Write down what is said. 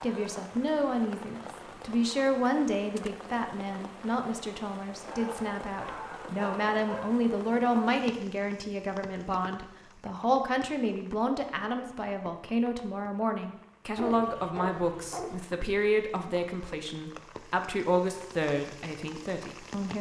Give yourself no uneasiness. To be sure, one day the big fat man, not Mr. Chalmers, did snap out, "No, madam, only the Lord Almighty can guarantee a government bond. The whole country may be blown to atoms by a volcano tomorrow morning." Catalogue of my books with the period of their completion up to August 3rd, 1830.